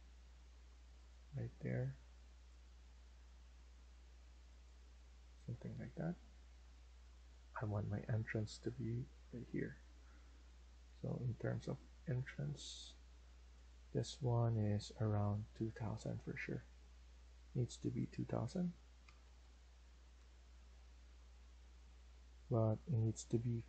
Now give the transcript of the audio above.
right there, something like that. I want my entrance to be right here. So in terms of entrance, this one is around 2000 for sure. Needs to be 2000, but it needs to be